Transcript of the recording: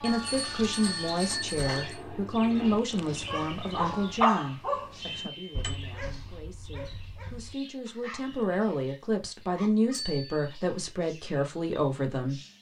In a thick cushioned moist chair, reclining the motionless form of Uncle John, a chubby little man in gray suit, whose features were temporarily eclipsed by the newspaper that was spread carefully over them.